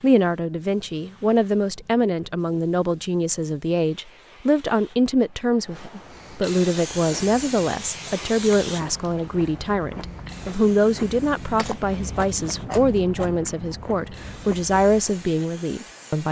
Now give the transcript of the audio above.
Leonardo da Vinci, one of the most eminent among the noble geniuses of the age, lived on intimate terms with him, but Ludovic was, nevertheless, a turbulent rascal and a greedy tyrant, of whom those who did not profit by his vices or the enjoyments of his court were desirous of being relieved.